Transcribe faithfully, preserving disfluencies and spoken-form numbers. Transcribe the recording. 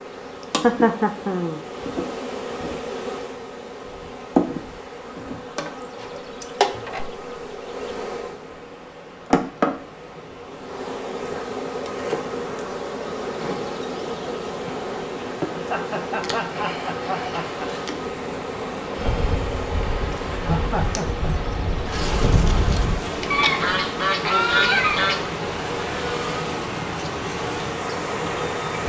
(no speech)